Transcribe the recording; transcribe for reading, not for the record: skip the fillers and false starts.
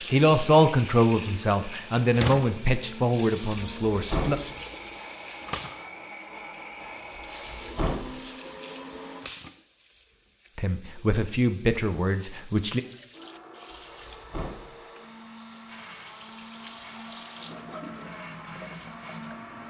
He lost all control of himself, and in a moment pitched forward upon the floor, him with a few bitter words which